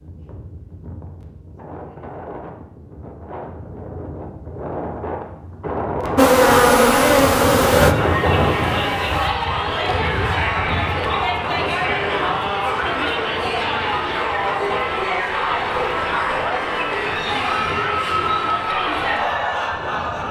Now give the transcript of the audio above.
(no speech)